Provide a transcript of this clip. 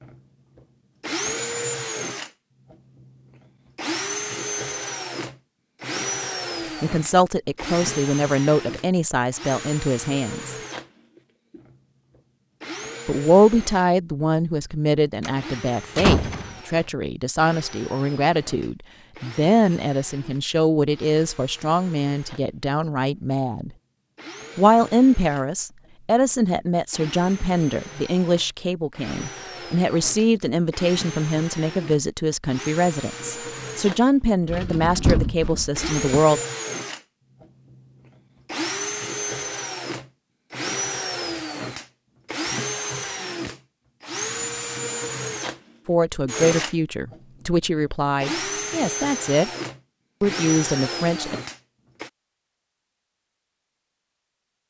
and consulted it closely whenever a note of any size fell into his hands. But woe betide the one who has committed an act of bad faith, treachery, dishonesty, or ingratitude. Then Edison can show what it is for a strong man to get downright mad. While in Paris, Edison had met Sir John Pender, the English cable king, and had received an invitation from him to make a visit to his country residence. Sir John Pender, the master of the cable system of the world, forward to a greater future, to which he replied, "Yes, that's it," word used in the French